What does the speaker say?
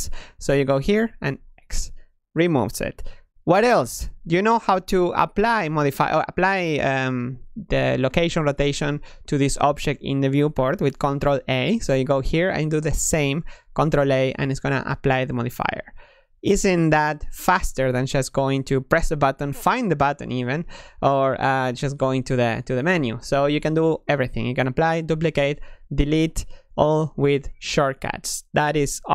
objects. So you go here and X removes it. What else? Do you know how to apply the location rotation to this object in the viewport with Control A? So you go here and do the same, Control A, and it's gonna apply the modifier. Isn't that faster than just going to press the button, find the button even, or just going to the menu? So you can do everything. You can apply, duplicate, delete, all with shortcuts. That is